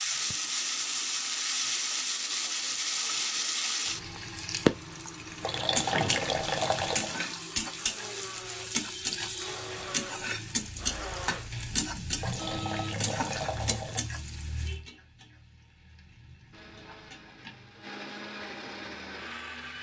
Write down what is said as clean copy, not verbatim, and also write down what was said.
(no speech)